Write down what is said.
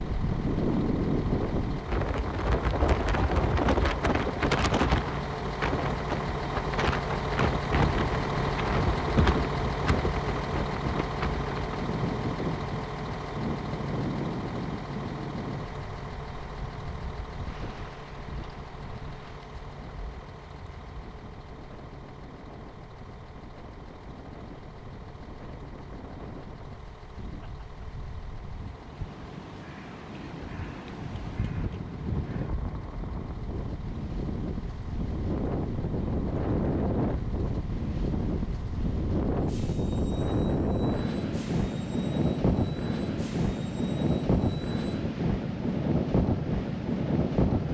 (no speech)